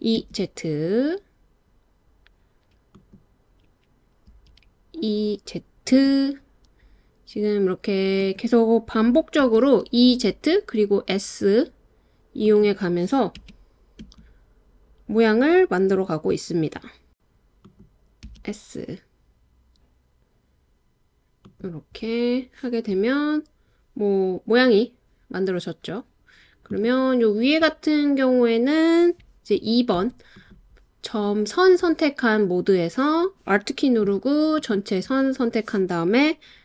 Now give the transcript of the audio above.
지금 이렇게 계속 반복적으로 EZ 그리고 S 이용해 가면서 모양을 만들어 가고 있습니다. S 이렇게 하게 되면 모양이 만들어졌죠. 그러면 요 위에 같은 경우에는 이제 2번 선 선택한 모드에서 Alt키 누르고 전체 선 선택한 다음에